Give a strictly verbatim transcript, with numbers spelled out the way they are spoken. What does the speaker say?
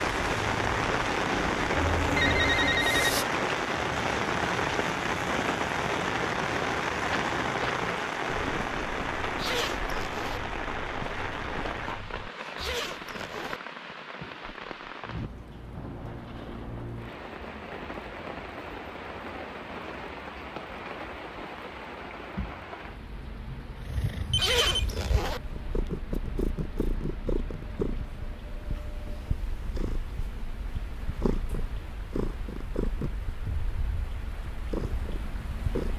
(no speech)